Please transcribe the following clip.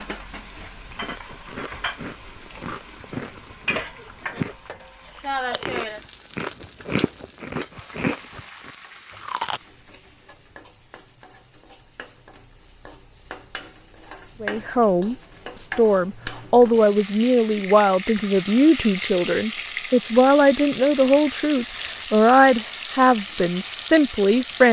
Şöyle şöyle. Way home, storm, although I was nearly wild thinking of you two children. It's while I didn't know the whole truth, or I'd have been simply frantic.